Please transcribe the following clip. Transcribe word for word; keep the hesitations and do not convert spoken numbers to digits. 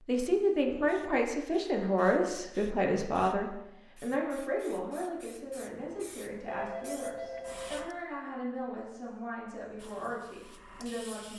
They seem to think mine quite sufficient, Horace, replied his father, and I'm afraid we'll hardly consider it necessary to ask yours. Ever and I had a meal with some wine set before Archie, and then watching